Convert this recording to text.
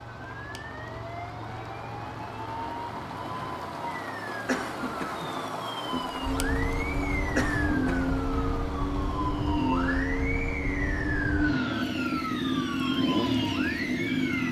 (no speech)